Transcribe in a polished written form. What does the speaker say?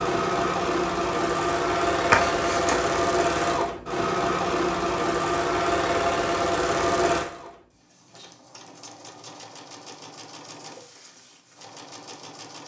(no speech)